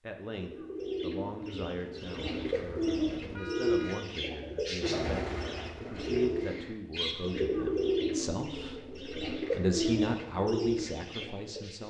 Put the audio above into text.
At length, the long-desired sound was heard, and instead of one figure, as he expected, he perceived that two were approaching him. Himself? And does he not hourly sacrifice himself?